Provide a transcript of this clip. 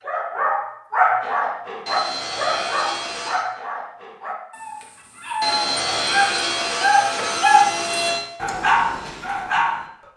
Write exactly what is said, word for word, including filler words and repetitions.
(no speech)